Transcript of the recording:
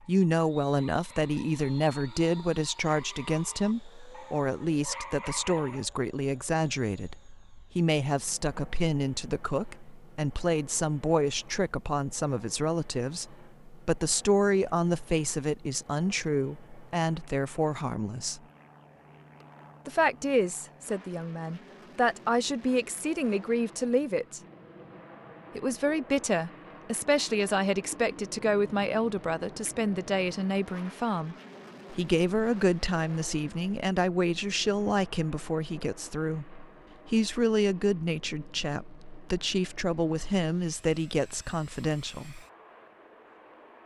You know well enough that he either never did what is charged against him, or at least that the story is greatly exaggerated. He may have stuck a pin into the cook and played some boyish trick upon some of his relatives, but the story on the face of it is untrue and therefore harmless. The fact is, said the young man, that I should be exceedingly grieved to leave it. It was very bitter, especially as I had expected to go with my elder brother to spend the day at a neighbouring farm. He gave her a good time this evening, and I wager she'll like him before he gets through. He's really a good-natured chap. The chief trouble with him is that he gets confidential.